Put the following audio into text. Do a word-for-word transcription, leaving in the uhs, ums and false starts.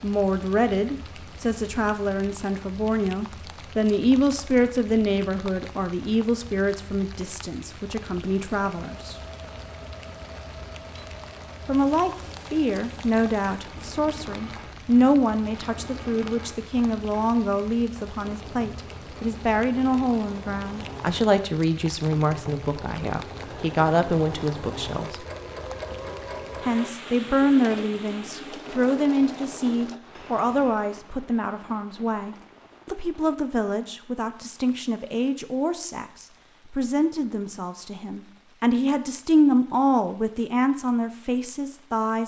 "More dreaded," says the traveller in central Borneo, "than the evil spirits of the neighbourhood are the evil spirits from a distance which accompany travellers." From a like fear, no doubt, of sorcery, no one may touch the food which the king of Loango leaves upon his plate. It is buried in a hole in the ground. I should like to read you some remarks in the book I have. He got up and went to his bookshelves. Hence they burn their leavings, throw them into the sea, or otherwise put them out of harm's way. The people of the village, without distinction of age or sex, presented themselves to him, and he had to sting them all with the ants on their faces, thighs,